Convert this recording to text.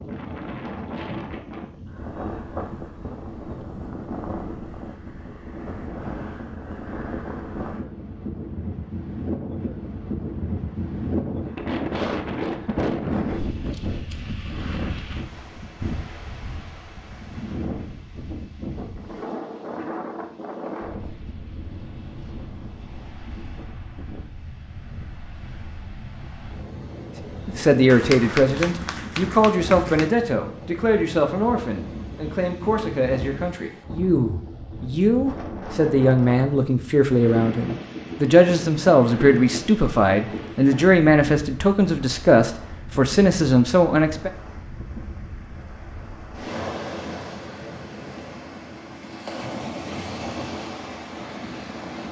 said the irritated president. You called yourself Benedetto, declared yourself an orphan, and claimed Corsica as your country. You? Said the young man, looking fearfully around him. The judges themselves appeared to be stupefied, and the jury manifested tokens of disgust for cynicism so unexpected.